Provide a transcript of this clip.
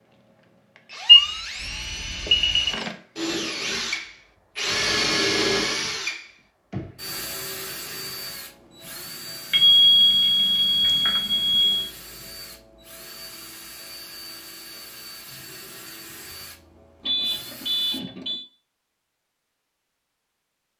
(no speech)